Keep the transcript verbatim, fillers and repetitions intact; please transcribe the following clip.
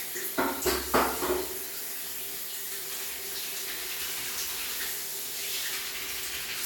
(no speech)